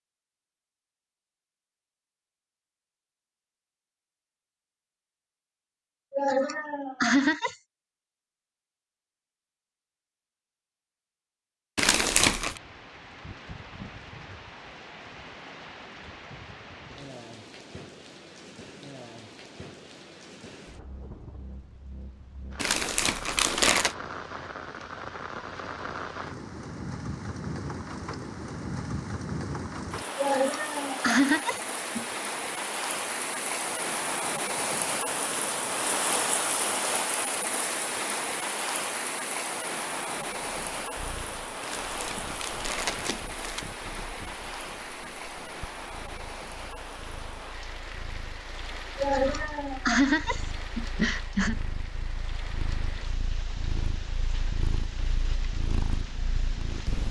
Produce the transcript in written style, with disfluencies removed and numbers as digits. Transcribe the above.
(no speech)